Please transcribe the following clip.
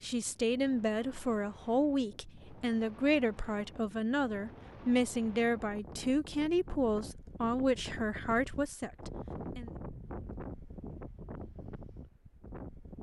She stayed in bed for a whole week and the greater part of another, missing thereby 2 candy pools on which her heart was set.